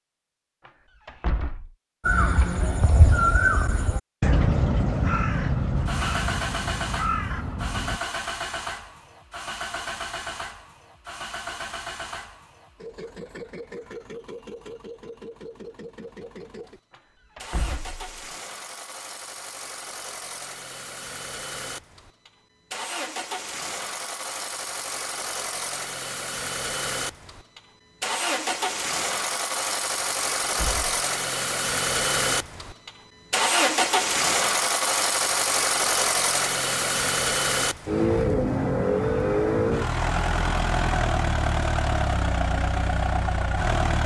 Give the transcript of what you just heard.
(no speech)